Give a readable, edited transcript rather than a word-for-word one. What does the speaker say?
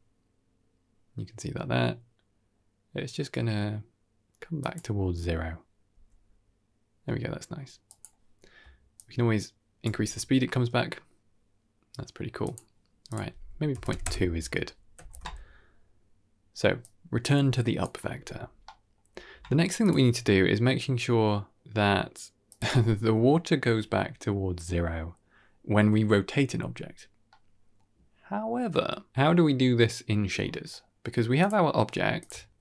You can see that it's just going to come back towards 0. There we go, that's nice. We can always increase the speed it comes back. That's pretty cool. All right, maybe 0.2 is good. So return to the up vector. The next thing that we need to do is making sure that the water goes back towards 0 when we rotate an object. However, how do we do this in shaders? Because we have our object